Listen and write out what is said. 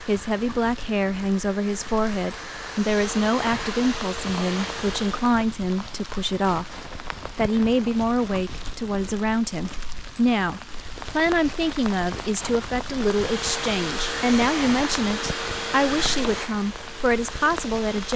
His heavy black hair hangs over his forehead, and there is no active impulse in him which inclines him to push it off, that he may be more awake to what is around him. Now, the plan I'm thinking of is to effect a little exchange. And now you mention it, I wish she would come, for it is possible that a